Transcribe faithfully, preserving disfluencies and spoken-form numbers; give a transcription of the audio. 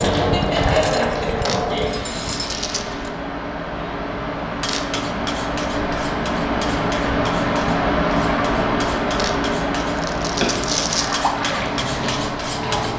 (no speech)